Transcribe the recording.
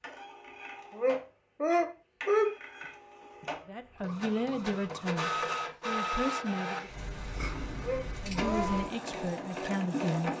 That Aguilera de Vertot, who impersonated the king, and who was an expert at counterfeiting.